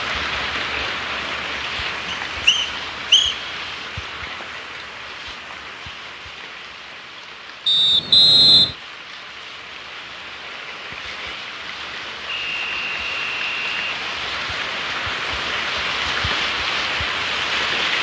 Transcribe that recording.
(no speech)